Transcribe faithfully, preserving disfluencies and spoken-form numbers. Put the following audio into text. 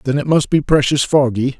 Then it must be precious foggy.